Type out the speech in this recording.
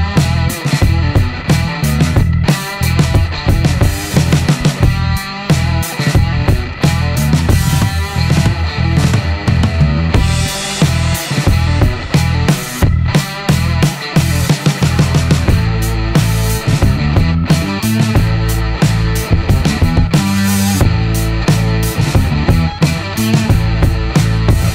(no speech)